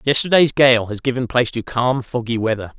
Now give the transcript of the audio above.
Yesterday's gale has given place to calm, foggy weather.